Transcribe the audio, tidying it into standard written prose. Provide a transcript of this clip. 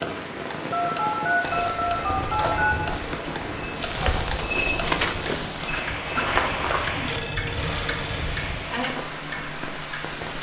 I have